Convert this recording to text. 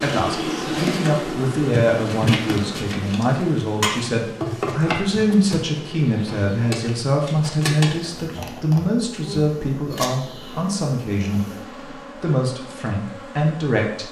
With the air of one who was taking a mighty resolve, she said, I presume such a keen observer as yourself must have noticed that the most reserved people are, on some occasion, the most frank and direct